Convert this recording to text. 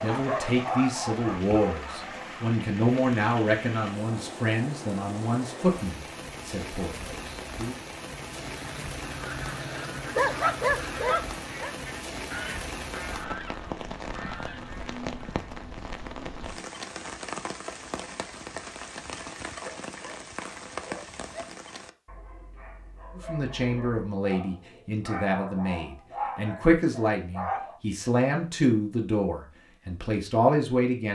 Heaven will take these civil wars. One can no more now reckon on one's friends than on one's footmen, said Porthos. From the chamber of Milady into that of the maid, and quick as lightning he slammed to the door, and placed all his weight against